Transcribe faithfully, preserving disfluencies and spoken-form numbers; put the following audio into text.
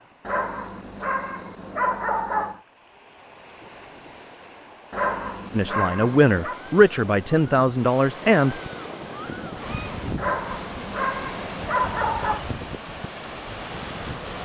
Finish line a winner, richer by ten thousand dollars, and